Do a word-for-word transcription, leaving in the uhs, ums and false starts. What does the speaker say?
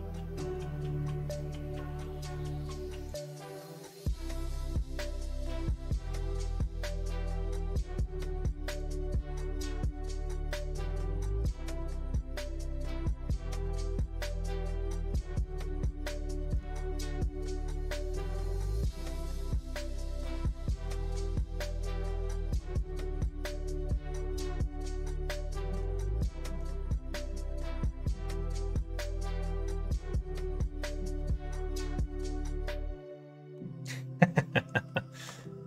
(no speech)